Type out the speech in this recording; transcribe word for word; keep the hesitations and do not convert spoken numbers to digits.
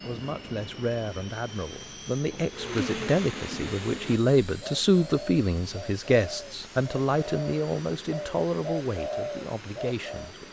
was much less rare and admirable than the exquisite delicacy with which he laboured to soothe the feelings of his guests, and to lighten the almost intolerable weight of the obligations